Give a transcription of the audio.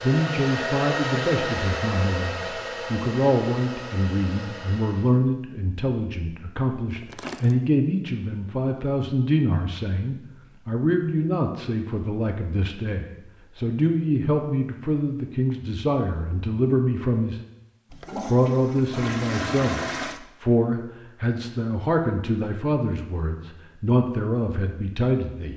Then he chose 5 of the best of his Mamelukes, who could all write and read, and were learned, intelligent, accomplished, and he gave each of them 5,000 dinars, saying, "I reared you not save for the lack of this day; so do ye help me to further the King's desire and deliver me from his brought all this on thyself; for, hadst thou hearkened to thy father's words, naught thereof had betided thee."